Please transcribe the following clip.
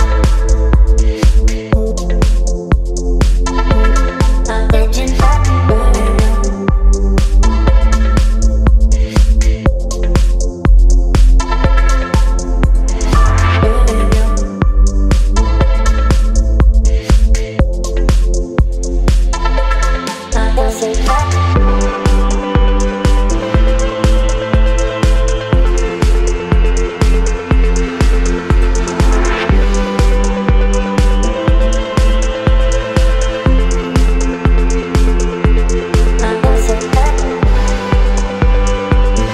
(no speech)